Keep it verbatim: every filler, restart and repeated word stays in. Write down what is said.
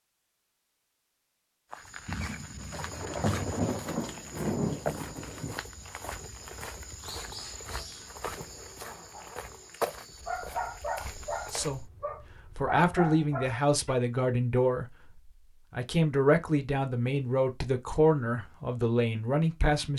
So, for after leaving the house by the garden door, I came directly down the main road to the corner of the lane, running past